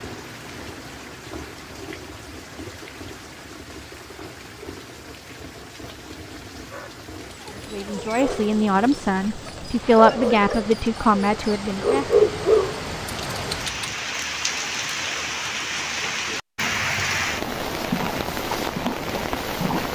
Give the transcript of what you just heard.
Waving joyously in the autumn sun to fill up the gap of the two comrades who had been drafted.